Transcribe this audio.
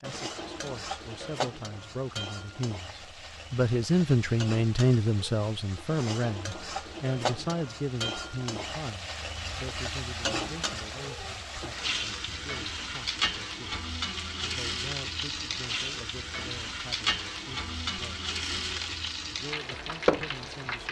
Essex's horse were several times broken by the humans, but his infantry maintained themselves in firm array, and besides giving it huge fire, they presented an additional way to because now frequent of which the cavalry was the defensive